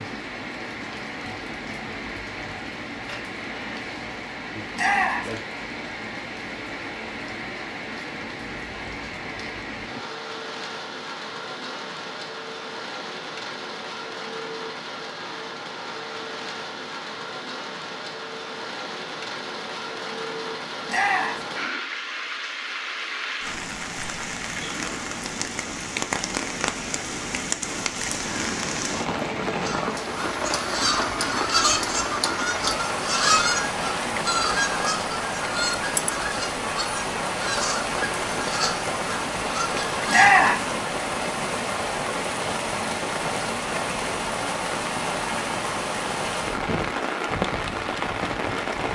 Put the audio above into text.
(no speech)